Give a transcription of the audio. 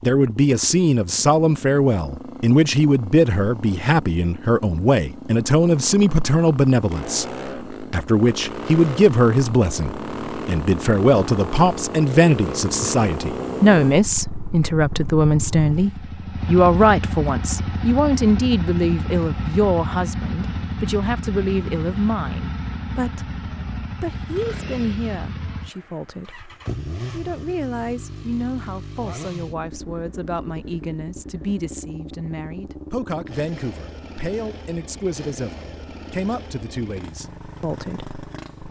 there would be a scene of solemn farewell, in which he would bid her be happy in her own way, in a tone of semi-paternal benevolence, after which he would give her his blessing, and bid farewell to the pomps and vanities of society. "No, miss," interrupted the woman sternly. "You are right for once. You won't indeed believe ill of your husband, but you'll have to believe ill of mine." But he's been here," she faltered. "You don't realize..." "You know how false are your wife's words about my eagerness to be deceived and married?" Pocock Vancouver, pale and exquisite as ever, came up to the two ladies. Faltered.